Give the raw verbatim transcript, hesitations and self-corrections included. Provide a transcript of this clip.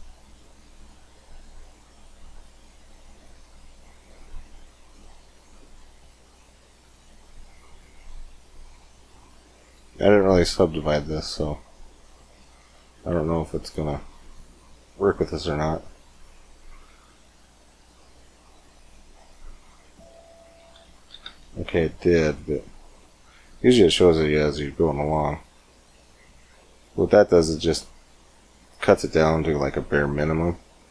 I didn't really subdivide this, so I don't know if it's gonna work with this or not. Okay, it did, but usually it shows it as you're going along. What that does is just cuts it down to like a bare minimum.